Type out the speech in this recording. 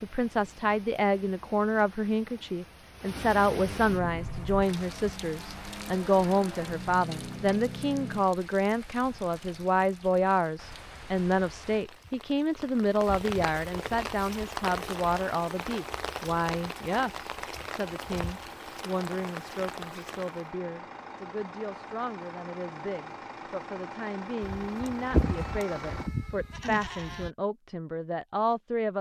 The princess tied the egg in a corner of her handkerchief and set out with sunrise to join her sisters and go home to her father. Then the king called a grand council of his wise boyars and men of state. He came into the middle of the yard and set down his tub to water all the beef. "Why, yes," said the king, wondering and stroking his silver beard. "It's a good deal stronger than it is big, but for the time being you need not be afraid of it, for it's fastened to an oak timber that all three of us